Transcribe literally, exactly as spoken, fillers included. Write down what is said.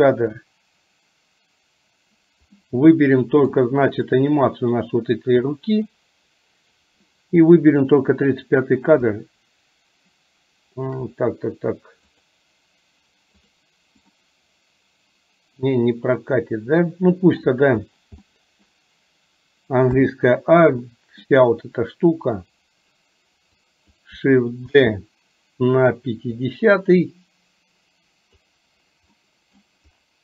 Ребята, выберем только, значит, анимацию у нас вот этой руки. И выберем только тридцать пятый кадр. Так, так, так. Не, не прокатит, да? Ну пусть тогда английская А, вся вот эта штука. Shift-D на пятидесятый.